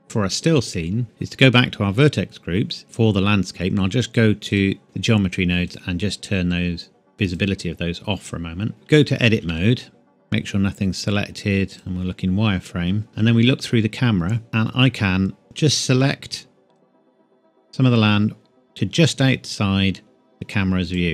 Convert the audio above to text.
for a still scene is to go back to our vertex groups for the landscape, and I'll just go to the geometry nodes and just turn those visibility of those off for a moment. Go to edit mode, make sure nothing's selected, and we'll look in wireframe, and then we look through the camera and I can just select some of the land to just outside the camera's view.